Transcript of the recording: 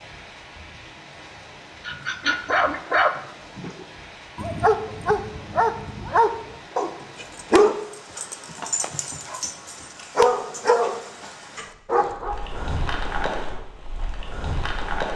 (no speech)